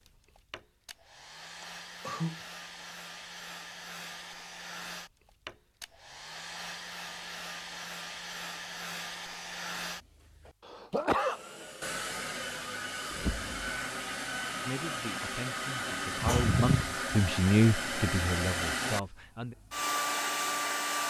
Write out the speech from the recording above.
Immediately attention to the Harold monk, whom she knew to be her lover of self, and